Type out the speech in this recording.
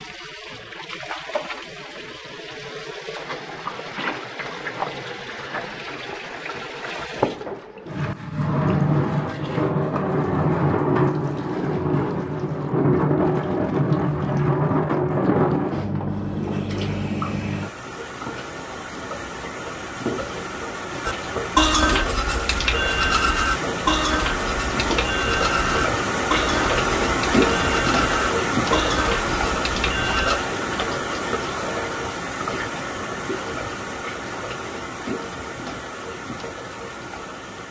(no speech)